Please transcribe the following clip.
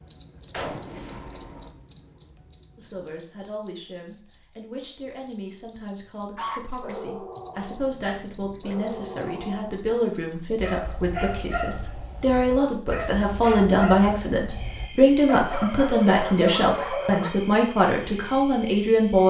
Silvers had always shown, and which their enemies sometimes called hypocrisy. I suppose that it will be necessary to have the billiard room fitted up with bookcases. There are a lot of books that have fallen down by accident. Bring them up and put them back in their shelves. I went with my father to call on Adrian Boyle